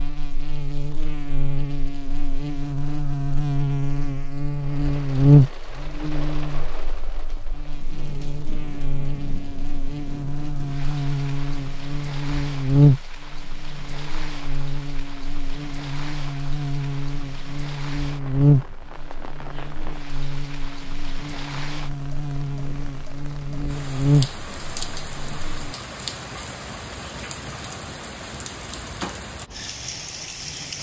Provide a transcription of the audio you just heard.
(no speech)